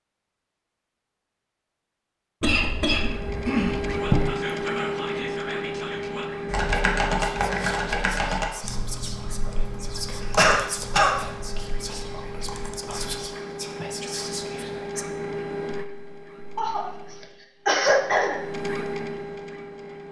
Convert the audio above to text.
(no speech)